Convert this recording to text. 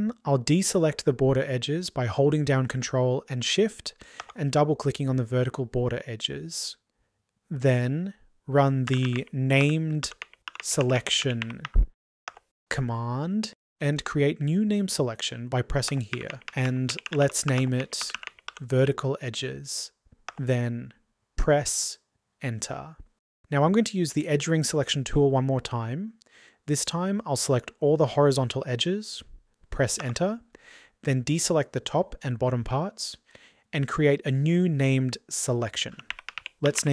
I'll deselect the border edges by holding down Control and Shift and double-clicking on the vertical border edges. Then run the named selection command and create new name selection by pressing here. And let's name it vertical edges. Then press Enter. Now I'm going to use the edge ring selection tool one more time. This time I'll select all the horizontal edges, press Enter, then deselect the top and bottom parts and create a new named selection. Let's name